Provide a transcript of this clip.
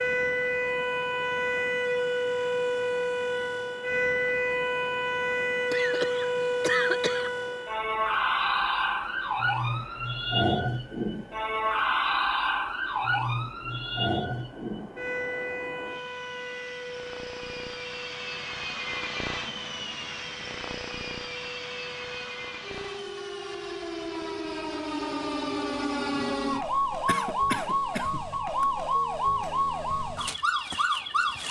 (no speech)